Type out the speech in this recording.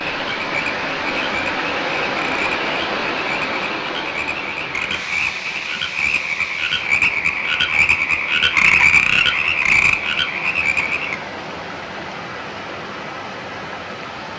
(no speech)